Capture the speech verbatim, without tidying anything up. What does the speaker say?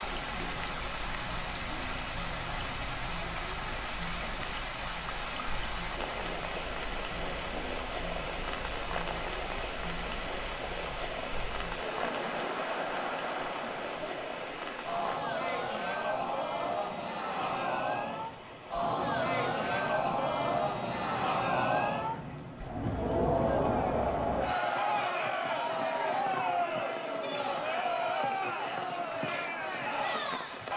(no speech)